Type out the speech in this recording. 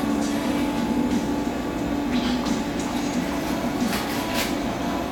(no speech)